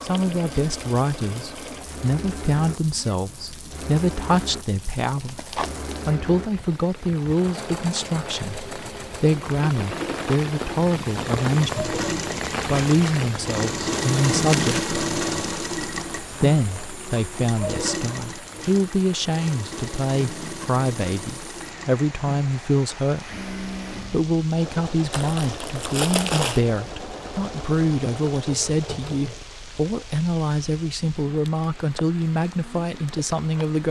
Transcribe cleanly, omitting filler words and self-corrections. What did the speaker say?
Some of our best writers never found themselves, never touched their power, until they forgot their rules for construction, their grammar, their rhetorical arrangement, by losing themselves in their subject. Then they found their style. He will be ashamed to play crybaby every time he feels hurt, but will make up his mind to grin and bear it, not brood over what is said to you, or analyze every simple remark until you magnify it into something of the